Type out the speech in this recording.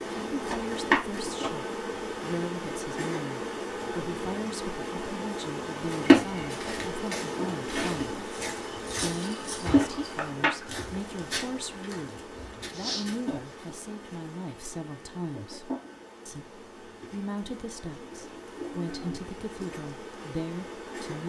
Who fires the first shot rarely hits his man, but who fires with the apprehension of being designed with what he wanted from it. Then, whilst he fires, make your horse reek. That maneuver has saved my life several times. We mounted the steps, went into the cathedral, there to